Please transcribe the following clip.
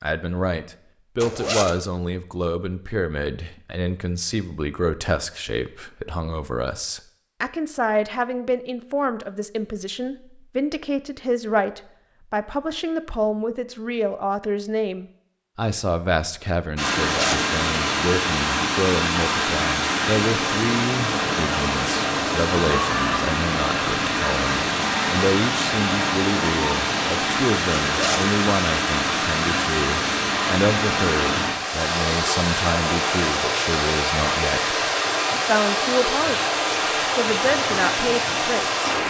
I had been right. Built it was only of globe and pyramid, an inconceivably grotesque shape. It hung over us. Akenside, having been informed of this imposition, vindicated his right by publishing the poem with its real author's name. I saw vast caverns filled up with them, working, growing, multiplying. There were 3 visions, revelations, I know not what to call them, and they each seemed equally real. Of 2 of them, only one, I think, can be true, and of the 3rd, that may sometime be true, but surely is not yet. Found 2 apologies, for the dead cannot pay for tricks.